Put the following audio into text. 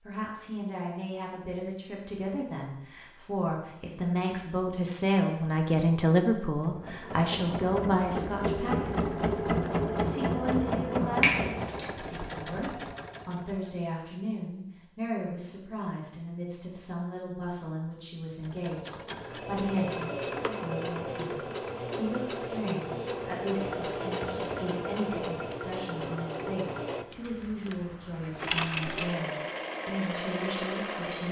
Perhaps he and I may have a bit of a trip together then, for if the Manx boat has sailed when I get into Liverpool, I shall go by a Scotch packet. What's he going to do in Glasgow? Seek for work? On Thursday afternoon, Mary was surprised in the midst of some little bustle in which she was engaged by the entrance of a He looked strange, at least it was strange to see any different expression on his face to his usual joyous, beaming appearance.